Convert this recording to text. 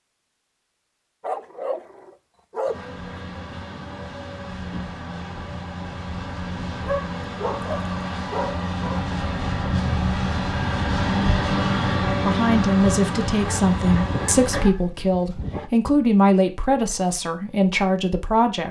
Behind him, as if to take something, 6 people killed, including my late predecessor in charge of the project.